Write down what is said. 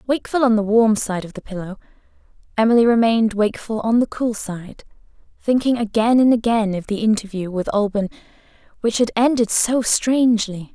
Wakeful on the warm side of the pillow, Emily remained wakeful on the cool side, thinking again and again of the interview with Alban, which had ended so strangely.